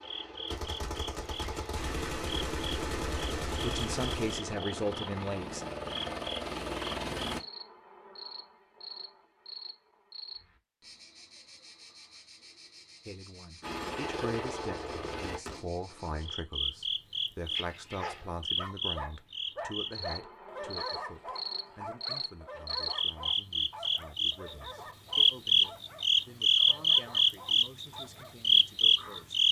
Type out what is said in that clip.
which in some cases have resulted in lakes. Headed 1. Each grave is decked with at least 4 fine tricolors. Their flagstaffs planted in the ground, 2 at the head, 2 at the foot, and an infinite number of flowers and wreaths tied with ribbons. He opened it, then with calm gallantry he motioned to his companion to go first.